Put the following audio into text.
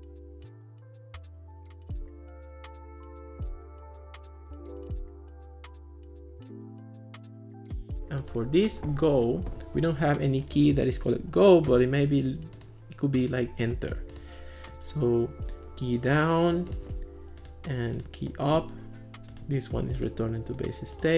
And for this go, we don't have any key that is called go, but it could be like enter. So key down and key up. This one is returning to base state.